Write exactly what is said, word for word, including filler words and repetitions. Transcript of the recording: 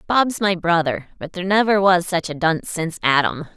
Bob's my brother, but there never was such a dunce since Adam.